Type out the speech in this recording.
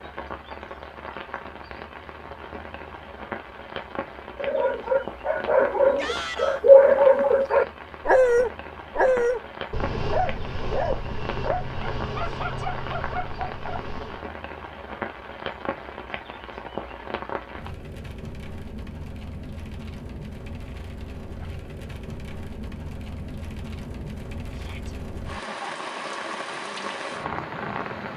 (no speech)